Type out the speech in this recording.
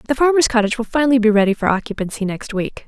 The farmer's cottage will finally be ready for occupancy next week.